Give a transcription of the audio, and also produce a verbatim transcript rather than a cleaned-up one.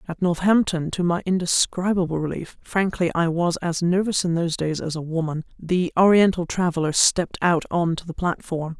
At Northampton, to my indescribable relief, frankly I was as nervous in those days as a woman, the Oriental traveller stepped out onto the platform.